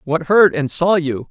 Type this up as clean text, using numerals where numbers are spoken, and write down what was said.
what heard and saw you?